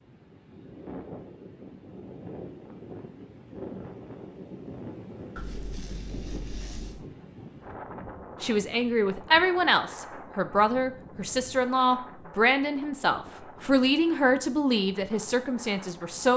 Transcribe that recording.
She was angry with everyone else, her brother, her sister-in-law, Brandon himself, for leading her to believe that his circumstances were so